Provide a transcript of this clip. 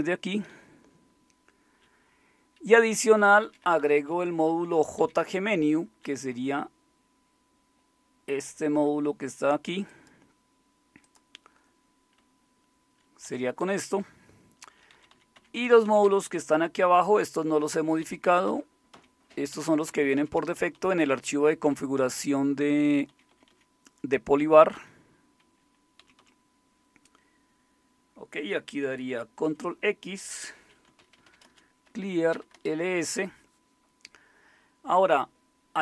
de aquí. Y adicional agrego el módulo JGMenu, que sería este módulo que está aquí. Sería con esto. Y los módulos que están aquí abajo, estos no los he modificado. Estos son los que vienen por defecto en el archivo de configuración de Polybar. Ok, aquí daría control X, clear ls. Ahora